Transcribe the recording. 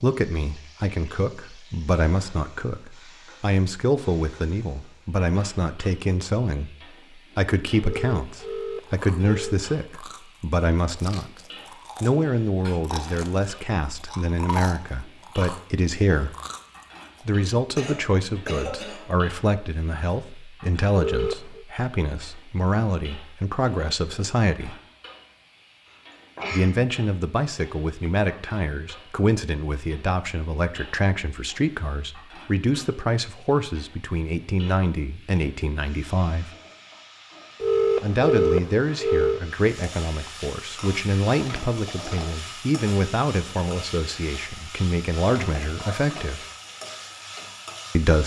Look at me, I can cook, but I must not cook. I am skillful with the needle, but I must not take in sewing. I could keep accounts. I could nurse the sick, but I must not. Nowhere in the world is there less caste than in America, but it is here. The results of the choice of goods are reflected in the health, intelligence, happiness, morality, and progress of society. The invention of the bicycle with pneumatic tires, coincident with the adoption of electric traction for streetcars, reduced the price of horses between 1890 and 1895. Undoubtedly, there is here a great economic force which an enlightened public opinion, even without a formal association, can make in large measure effective. It does